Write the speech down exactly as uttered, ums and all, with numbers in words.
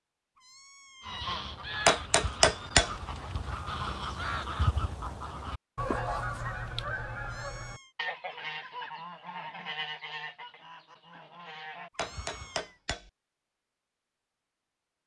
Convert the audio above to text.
(no speech)